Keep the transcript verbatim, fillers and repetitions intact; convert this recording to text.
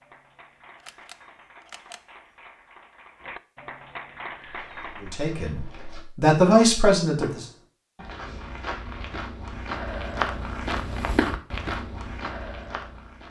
Taken that the vice president of this